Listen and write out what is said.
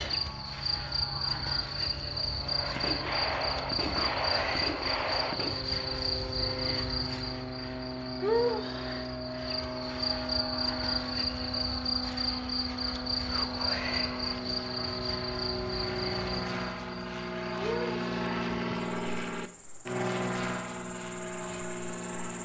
(no speech)